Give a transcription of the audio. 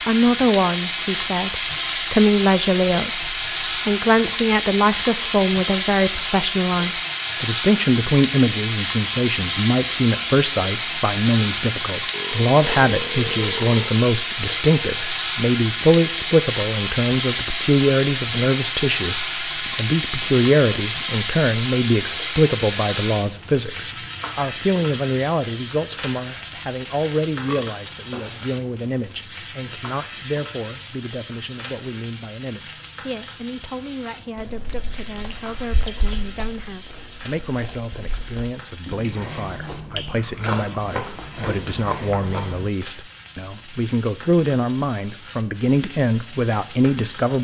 "Another one," he said, coming leisurely up, and glancing at the lifeless form with a very professional eye. The distinction between images and sensations might seem at first sight by no means difficult. The law of habit, which is one of the most distinctive, may be fully explicable in terms of the peculiarities of nervous tissue, and these peculiarities, in turn, may be explicable by the laws of physics. Our feeling of unreality results from our having already realized that we are dealing with an image, and cannot, therefore, be the definition of what we mean by an image. Yeah, and you told me that he had abducted her and held her a prisoner in his own house. I make for myself an experience of blazing fire. I place it near my body, but it does not warm me in the least. No, we can go through it in our mind from beginning to end without any discoverable